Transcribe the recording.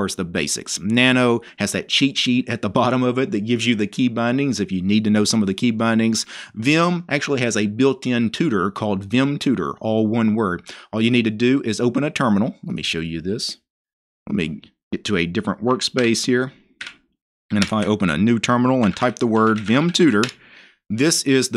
First, the basics. Nano has that cheat sheet at the bottom of it that gives you the key bindings if you need to know some of the key bindings. Vim actually has a built-in tutor called Vim Tutor, all one word. All you need to do is open a terminal. Let me show you this. Let me get to a different workspace here. And if I open a new terminal and type the word Vim Tutor, this is the